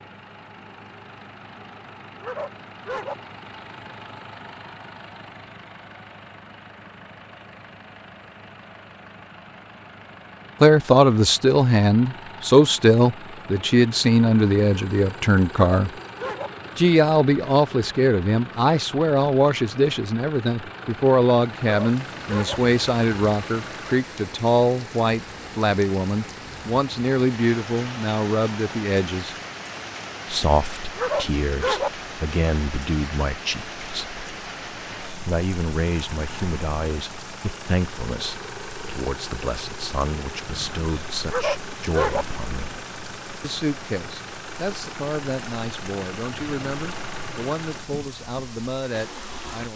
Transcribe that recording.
Claire thought of the still hand, so still that she had seen under the edge of the upturned car. Gee, I'll be awfully scared of him. I swear I'll wash his dishes and everything. Before a log cabin, in a sway-sided rocker, creaked a tall, white, flabby woman, once nearly beautiful, now rubbed at the edges. Soft tears again bedewed my cheeks, and I even raised my humid eyes with thankfulness towards the blessed sun which bestowed such joy upon me. The suitcase. That's the car of that nice boy, don't you remember? The one that pulled us out of the mud at, I don't